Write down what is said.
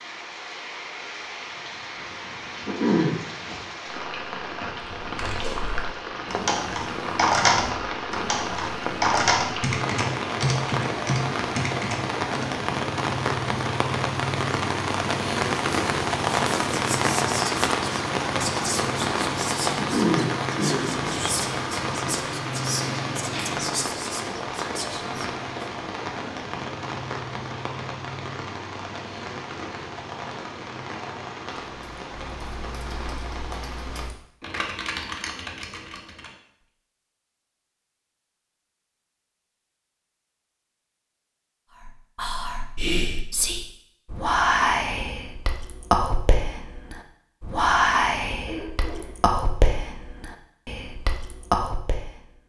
(no speech)